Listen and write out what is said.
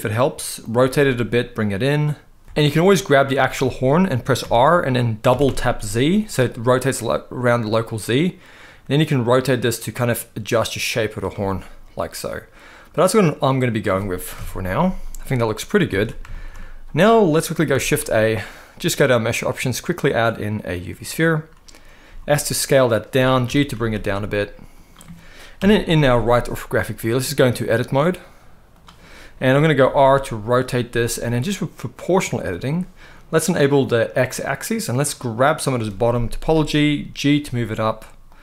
If it helps, rotate it a bit, bring it in. And you can always grab the actual horn and press R and then double tap Z, so it rotates around the local Z. And then you can rotate this to kind of adjust the shape of the horn, like so. But that's what I'm going to be going with for now. I think that looks pretty good. Now let's quickly go Shift A, just go down Mesh Options, quickly add in a UV sphere. S to scale that down, G to bring it down a bit. And then in our right orthographic view, let's just go into edit mode. And I'm going to go R to rotate this, and then just with proportional editing, let's enable the X axis and let's grab some of this bottom topology, G to move it up,